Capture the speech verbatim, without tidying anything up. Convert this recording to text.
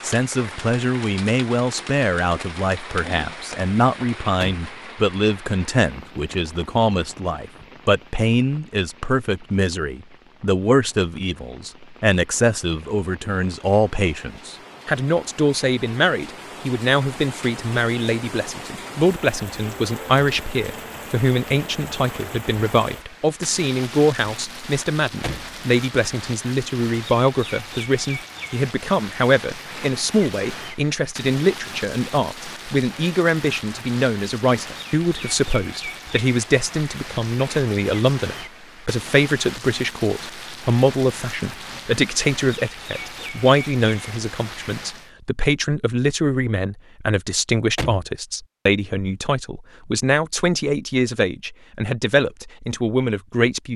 Sense of pleasure we may well spare out of life perhaps, and not repine, but live content, which is the calmest life. But pain is perfect misery, the worst of evils, and excessive overturns all patience. Had not D'Orsay been married, he would now have been free to marry Lady Blessington. Lord Blessington was an Irish peer, for whom an ancient title had been revived. Of the scene in Gore House, Mister Madden, Lady Blessington's literary biographer, has written, he had become, however, in a small way, interested in literature and art, with an eager ambition to be known as a writer. Who would have supposed that he was destined to become not only a Londoner, but a favourite at the British court, a model of fashion, a dictator of etiquette, widely known for his accomplishments, the patron of literary men and of distinguished artists. Lady, her new title, was now twenty-eight years of age and had developed into a woman of great beauty.